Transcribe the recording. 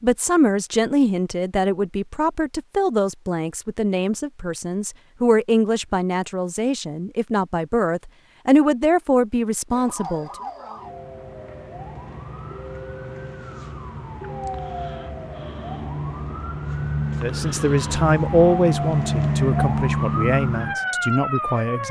But Summers gently hinted that it would be proper to fill those blanks with the names of persons who were English by naturalization, if not by birth, and who would therefore be responsible to... Since there is time always wanting to accomplish what we aim at, do not require